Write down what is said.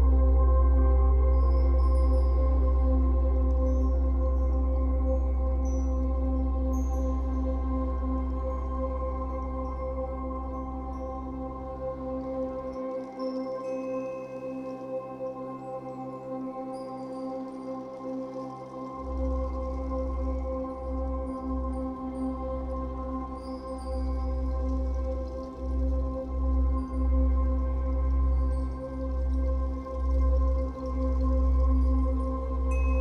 (no speech)